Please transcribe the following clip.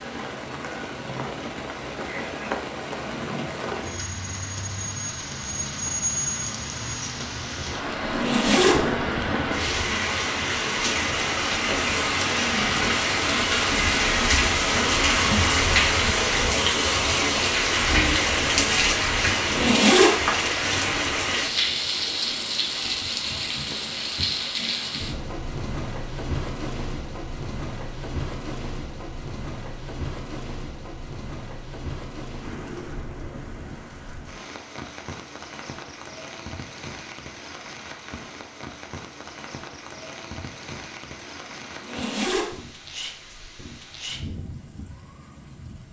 (no speech)